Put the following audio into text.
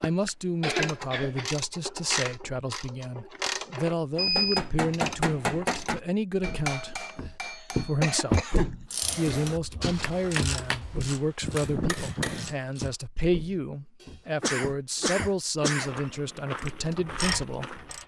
"I must do Mr. Micawber the justice to say," Traddles began, "that although he would appear not to have worked to any good account for himself, he is a most untiring man when he works for other people, and as to pay you, afterwards, several sums of interest on a pretended principal,